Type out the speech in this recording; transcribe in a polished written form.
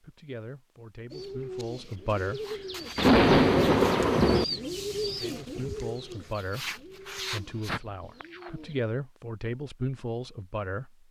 Cook together 4 tablespoonfuls of butter. Tablespoonfuls of butter and 2 of flour. Cook together 4 tablespoonfuls of butter.